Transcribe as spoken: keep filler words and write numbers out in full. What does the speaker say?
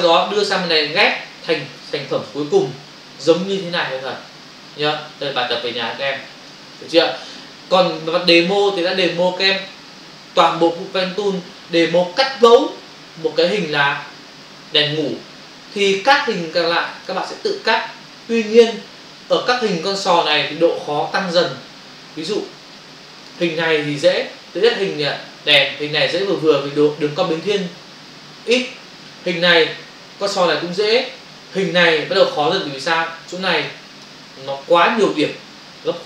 đó đưa sang bên này ghép thành thành phẩm cuối cùng giống như thế này các bạn nhá. Đây bài tập về nhà các em, được chưa? Còn demo thì đã demo các em toàn bộ Pen Tool, demo cắt gấu một cái hình là đèn ngủ, thì các hình còn lại các bạn sẽ tự cắt. Tuy nhiên ở các hình con sò này thì độ khó tăng dần. Ví dụ hình này thì dễ, dễ nhất hình đèn, hình này dễ vừa vừa vì đường cong biến thiên ít. Hình này con sò này cũng dễ, hình này bắt đầu khó dần vì sao? Chỗ này nó quá nhiều điểm,